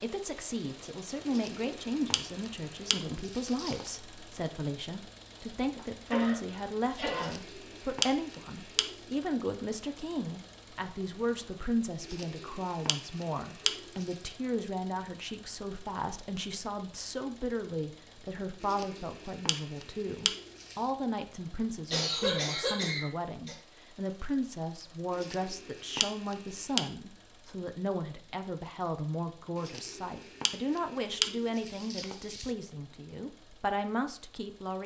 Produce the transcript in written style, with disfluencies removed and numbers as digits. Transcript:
If it succeeds, it will certainly make great changes in the churches and in people's lives, said Felicia. To think that Francie had left her for anyone, even good Mr. King. At these words the princess began to cry once more, and the tears ran down her cheeks so fast, and she sobbed so bitterly, that her father felt quite movable too. All the knights and princes in the kingdom were summoned to the wedding, and the princess wore a dress that shone like the sun, so that no one had ever beheld a more gorgeous sight. I do not wish to do anything that is displeasing to you, but I must keep Laurie